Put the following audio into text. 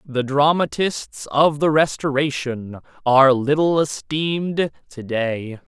The dramatists of the Restoration are little esteemed today.